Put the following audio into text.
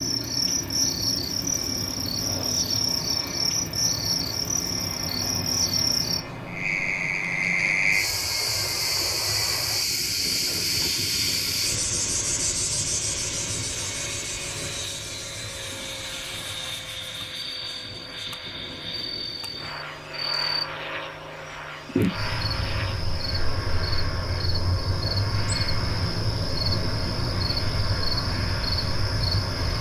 (no speech)